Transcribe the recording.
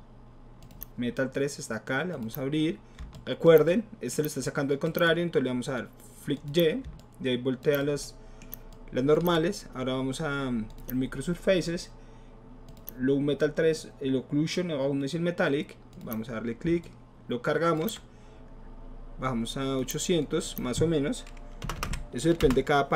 Metal 3 está acá, le vamos a abrir. Recuerden, este lo está sacando al contrario, entonces le vamos a dar flick Y, de ahí voltea las normales. Ahora vamos a el micro surfaces, low metal 3, el occlusion aún es el metallic, vamos a darle clic, lo cargamos, bajamos a 800 más o menos, eso depende de cada